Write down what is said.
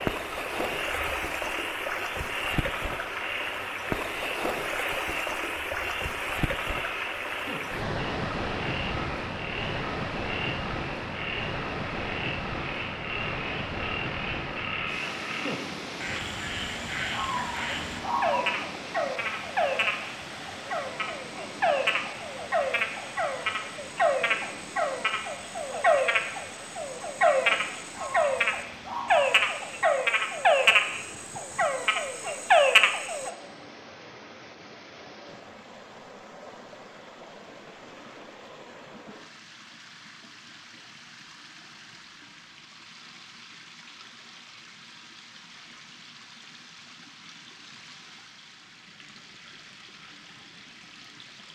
(no speech)